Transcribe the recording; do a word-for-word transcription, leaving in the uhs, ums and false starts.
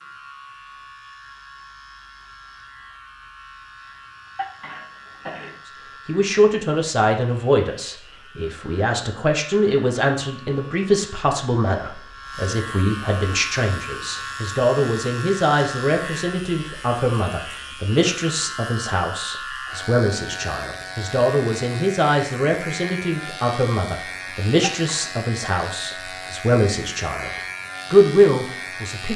He was sure to turn aside and avoid us. If we asked a question, it was answered in the briefest possible manner, as if we had been strangers. His daughter was in his eyes the representative of her mother, the mistress of his house, as well as his child. His daughter was in his eyes the representative of her mother, the mistress of his house, as well as his child. Goodwill was a